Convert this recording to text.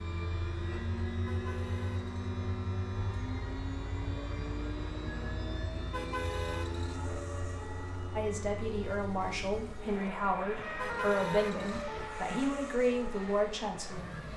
By his deputy Earl Marshal, Henry Howard, Earl Benben, that he would agree with the Lord Chancellor